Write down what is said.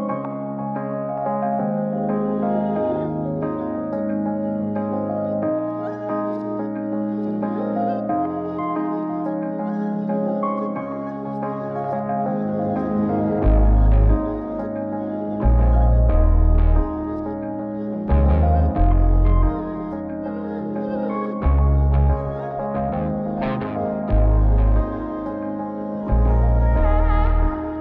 (no speech)